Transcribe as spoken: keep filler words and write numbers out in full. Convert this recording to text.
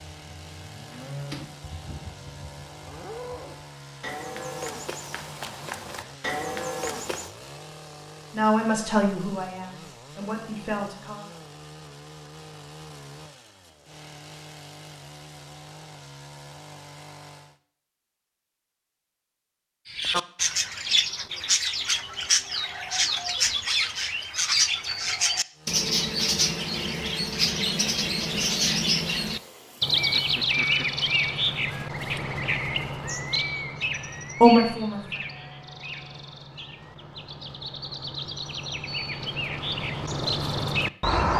Now I must tell you who I am, and what befell to Kara. Oh, my former friend.